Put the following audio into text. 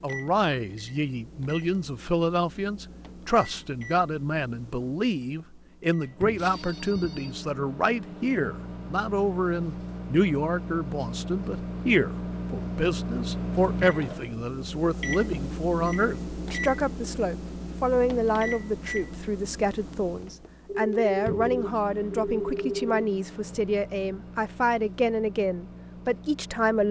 Arise, ye millions of Philadelphians, trust in God and man and believe in the great opportunities that are right here, not over in New York or Boston, but here, for business, for everything that is worth living for on earth. Struck up the slope, following the line of the troop through the scattered thorns, and there, running hard and dropping quickly to my knees for steadier aim, I fired again and again, but each time